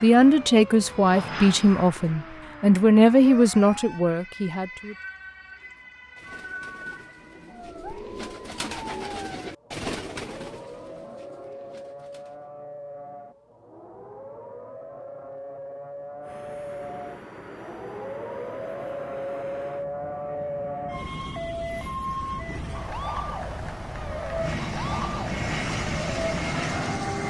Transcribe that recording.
The undertaker's wife beat him often, and whenever he was not at work, he had to...